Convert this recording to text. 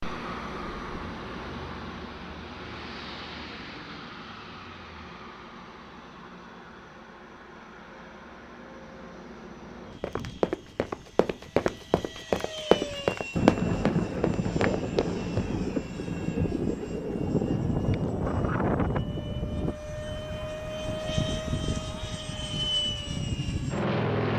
(no speech)